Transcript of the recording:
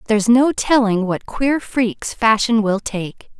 There's no telling what queer freaks fashion will take.